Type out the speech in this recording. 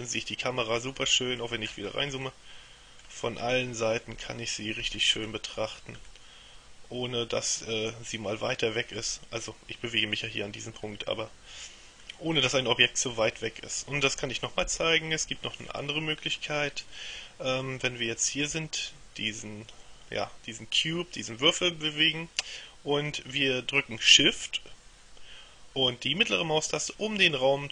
sich die Kamera super schön, auch wenn ich wieder reinzoome. Von allen Seiten kann ich sie richtig schön betrachten, ohne dass sie mal weiter weg ist. Also ich bewege mich ja hier an diesem Punkt, aber ohne dass ein Objekt so weit weg ist. Und das kann ich nochmal zeigen. Es gibt noch eine andere Möglichkeit. Wenn wir jetzt hier sind, diesen Cube, diesen Würfel bewegen und wir drücken Shift und die mittlere Maustaste, um den Raum